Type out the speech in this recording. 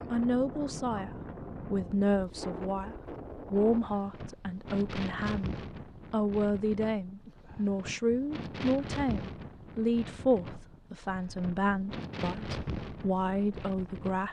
A noble sire, with nerves of wire, warm heart and open hand, a worthy dame, nor shrewd nor tame, lead forth the phantom band. But wide o'er the grass